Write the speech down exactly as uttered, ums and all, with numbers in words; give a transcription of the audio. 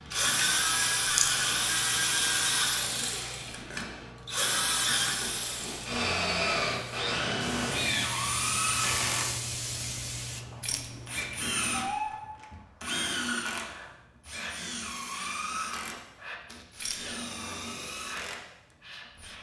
(no speech)